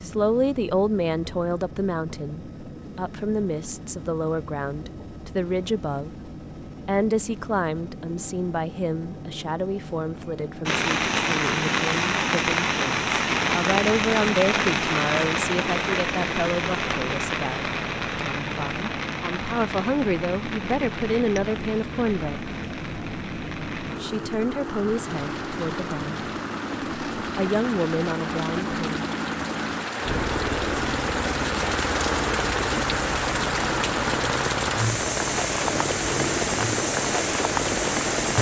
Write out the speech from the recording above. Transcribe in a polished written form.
Slowly the old man toiled up the mountain, up from the mists of the lower ground to the ridge above, and as he climbed, unseen by him, a shadowy form flitted from tree to tree in the dim, quickened breeze. "I'll ride over on Bear Creek tomorrow and see if I can get that fellow Buck told us about," returned the farmer. "I'm powerful hungry, though. You'd better put in another pan of cornbread." She turned her pony's head toward the barn. A young woman on a brown pony.